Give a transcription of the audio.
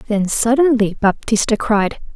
Then suddenly Baptista cried,